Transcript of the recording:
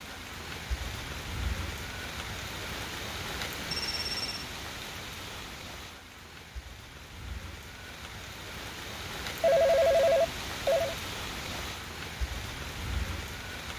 (no speech)